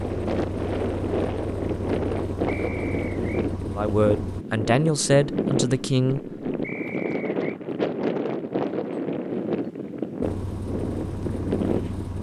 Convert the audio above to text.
My word. And Daniel said unto the king,